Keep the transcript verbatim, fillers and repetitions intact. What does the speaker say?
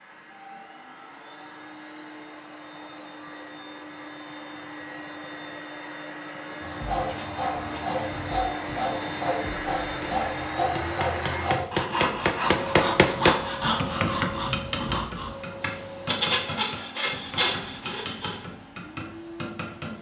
(no speech)